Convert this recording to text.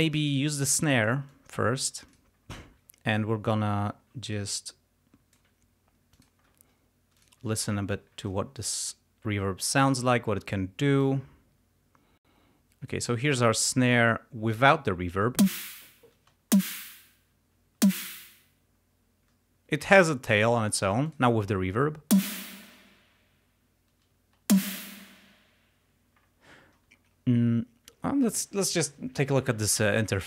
maybe use the snare first, and we're gonna just listen a bit to what this reverb sounds like, what it can do. Okay, so here's our snare without the reverb. It has a tail on its own, now with the reverb. Let's just take a look at this interface.